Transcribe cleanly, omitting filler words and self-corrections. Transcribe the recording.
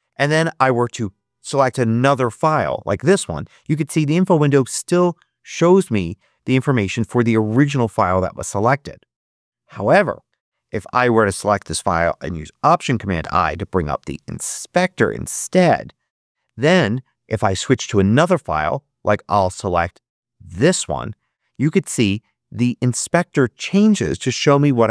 and then I were to select another file like this one, you could see the info window still shows me the information for the original file that was selected. However, if I were to select this file and use Option Command I to bring up the inspector instead, then if I switch to another file, like I'll select this one, you could see the inspector changes to show me what